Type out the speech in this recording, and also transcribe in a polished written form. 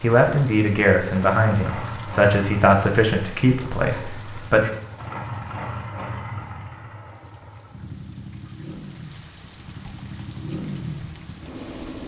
He left indeed a garrison behind him, such as he thought sufficient to keep the place, but